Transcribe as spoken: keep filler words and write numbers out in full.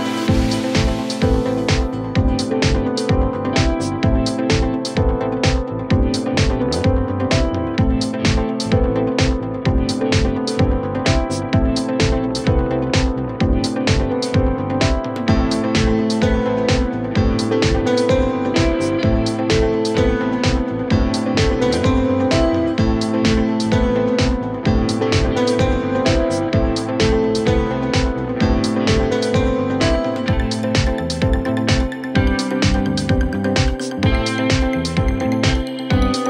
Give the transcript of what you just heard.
(no speech)